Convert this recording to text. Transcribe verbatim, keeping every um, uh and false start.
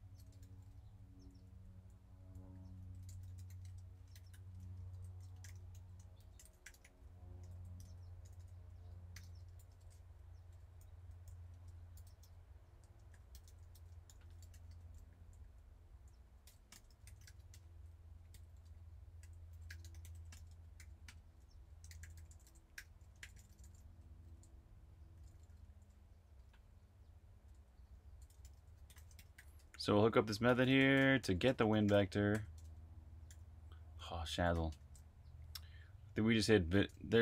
So we'll hook up this method here to get the wind vector. Oh, Shazzle. I think we just hit bit there.